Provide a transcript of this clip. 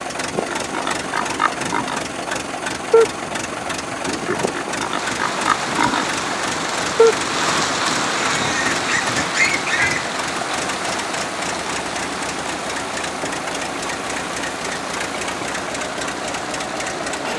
(no speech)